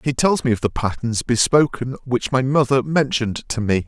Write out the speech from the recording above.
He tells me of the patterns bespoken which my mother mentioned to me.